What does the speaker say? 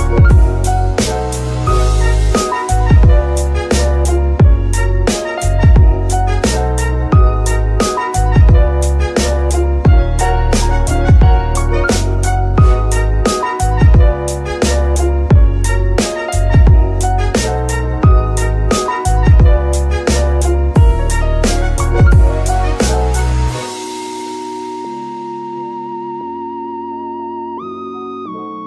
(no speech)